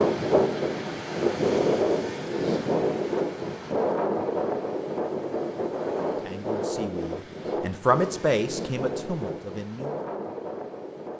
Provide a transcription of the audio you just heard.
tangled seaweed, and from its base came a tumult of innumerable